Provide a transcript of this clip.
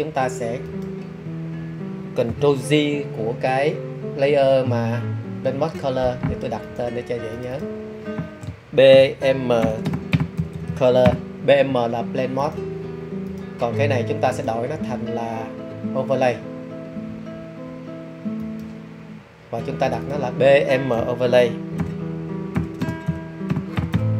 chúng ta sẽ Ctrl Z của cái layer mà lên mod color, để tôi đặt tên để cho dễ nhớ. BM color, BM là blend mode, còn cái này chúng ta sẽ đổi nó thành là overlay và chúng ta đặt nó là BM overlay.